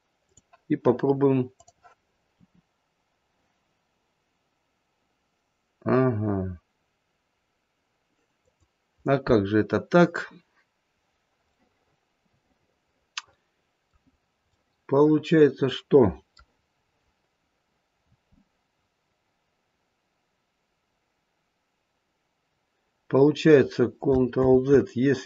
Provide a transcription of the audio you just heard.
И попробуем. Ага. А как же это так? Получается, что получается Ctrl-Z, если